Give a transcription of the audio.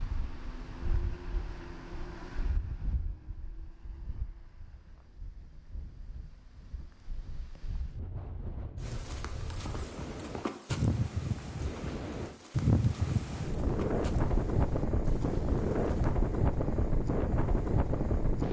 (no speech)